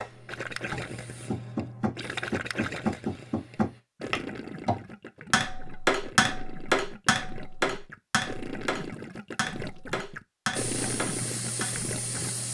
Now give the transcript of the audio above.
(no speech)